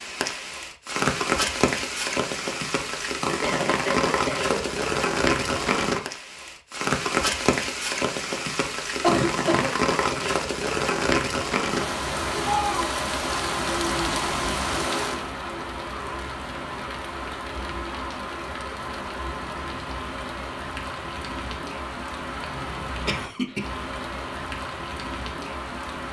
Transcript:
(no speech)